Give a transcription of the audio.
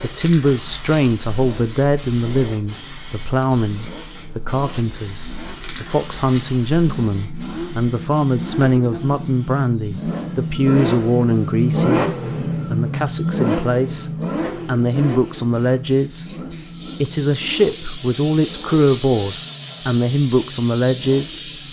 The timbers strain to hold the dead and the living, the ploughmen, the carpenters, the fox-hunting gentlemen, and the farmers smelling of mud and brandy. The pews are worn and greasy, and the cassocks in place, and the hymn books on the ledges. It is a ship with all its crew aboard, and the hymn books on the ledges.